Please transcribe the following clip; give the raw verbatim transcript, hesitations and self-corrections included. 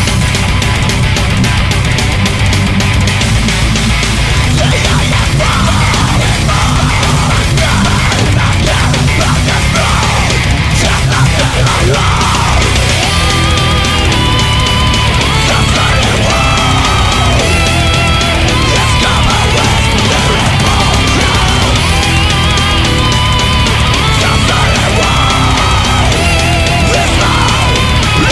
(no speech)